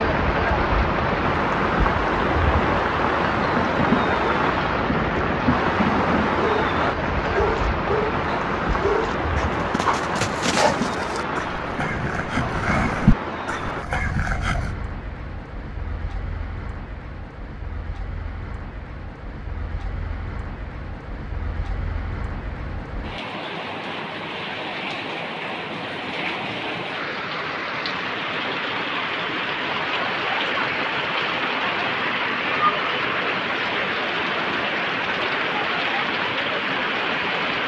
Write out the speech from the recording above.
(no speech)